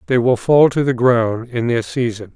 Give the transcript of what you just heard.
they will fall to the ground in their season.